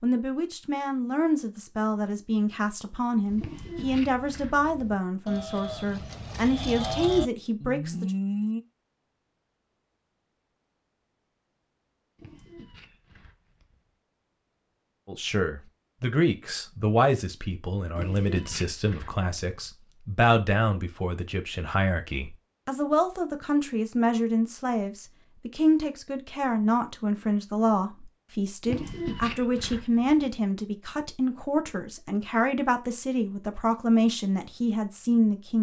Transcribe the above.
When the bewitched man learns of the spell that is being cast upon him, he endeavours to buy the bone from the sorcerer, and if he obtains it, he breaks the Well, sure. The Greeks, the wisest people in our limited system of classics, bowed down before the Egyptian hierarchy. As the wealth of the country is measured in slaves, the king takes good care not to infringe the law. Feasted, after which he commanded him to be cut in quarters and carried about the city with the proclamation that he had seen the king